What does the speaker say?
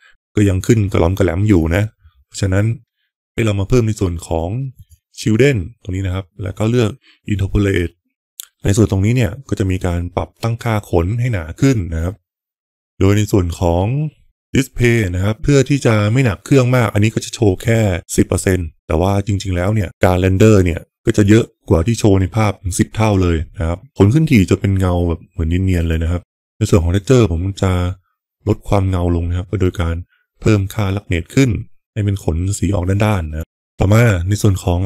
ก็ยังขึ้นกระหล่ำกระแหลมอยู่นะเพราะฉะนั้นให้เรามาเพิ่มในส่วนของ children ตรงนี้นะครับแล้วก็เลือก interpolate ในส่วนตรงนี้เนี่ยก็จะมีการปรับตั้งค่าขนให้หนาขึ้นนะครับโดยในส่วนของ display นะครับเพื่อที่จะไม่หนักเครื่องมากอันนี้ก็จะโชว์แค่ 10% แต่ว่าจริงๆแล้วเนี่ยการเรนเดอร์เนี่ยก็จะเยอะกว่าที่โชว์ในภาพถึง10 เท่าเลยนะครับขนขึ้นถี่จะเป็นเงาแบบเหมือนเนียนๆเลยนะครับในส่วนของ texture ผมจะลดความเงาลงนะครับโดยการเพิ่มค่าลักเนตขึ้นให้เป็นขนสีออกด้านๆนะต่อมาในส่วนของ